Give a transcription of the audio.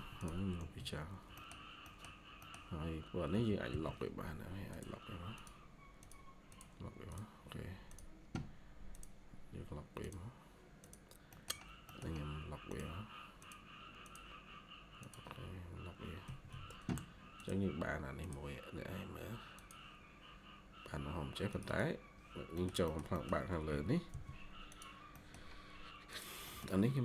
ពិចារហើយព្រោះនេះយើងអាចលុបវាបានហើយអាចលុបវាមកអូខេយើងលុបវាមកខ្ញុំលុបវាលុបវាចឹងយើងបានអានេះមួយនេះឯងមើលបានហមចេះប៉ុន្តែយើងចូលកំផ្លឹងបាក់ខាងលើនេះអានេះ